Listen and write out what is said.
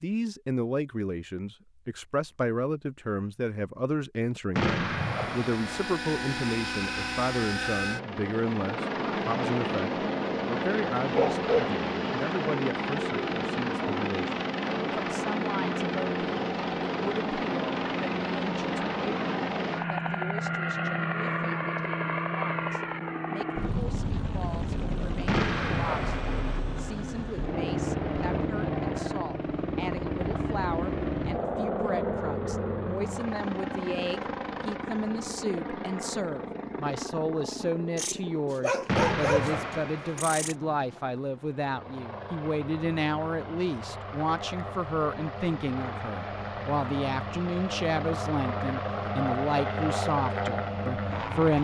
These and the like relations, expressed by relative terms that have others answering them, with a reciprocal intonation of father and son, bigger and less, cause and effect, are very obvious to everyone, and everybody at first sight perceives the relation. From some lines of opening, it would appear that the ancients were ignorant that the oysters generally founded here in the rocks, make full sweet balls of the remainder of the lobster, seasoned with mace, pepper, and salt, adding a little flour and a few breadcrumbs. Moisten them with the egg, heat them in the soup, and serve. My soul is so knit to yours that it is but a divided life I live without you. He waited an hour at least, watching for her and thinking of her, while the afternoon shadows lengthened and the light grew softer. For